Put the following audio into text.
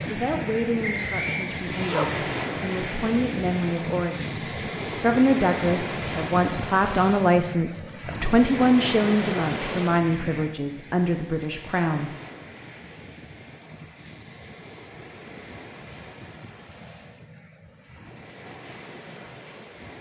Without waiting instructions from England, and with poignant memory of Oregon, Governor Douglas at once clapped on a license of 21 shillings a month for mining privileges under the British Crown.